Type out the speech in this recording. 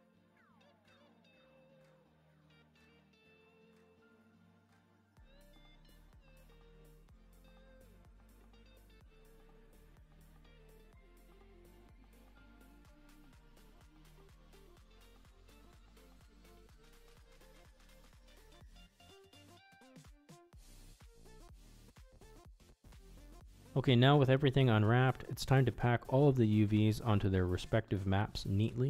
Okay, now with everything unwrapped, it's time to pack all of the UVs onto their respective maps neatly.